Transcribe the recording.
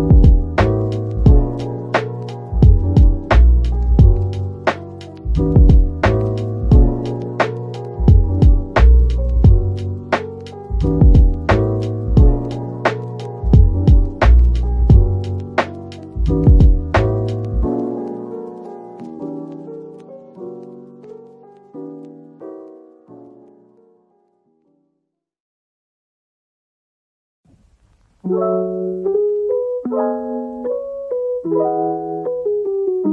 (no speech)